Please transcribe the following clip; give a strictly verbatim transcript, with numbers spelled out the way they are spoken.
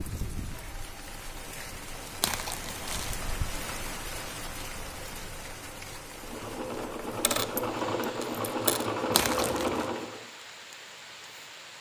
(no speech)